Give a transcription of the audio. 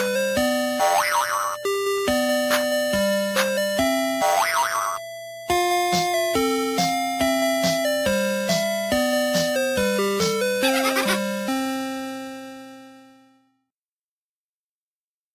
(no speech)